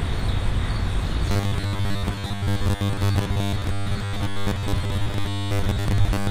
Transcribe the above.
(no speech)